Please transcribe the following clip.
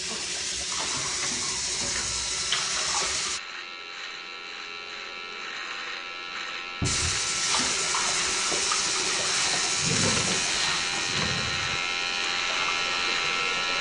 (no speech)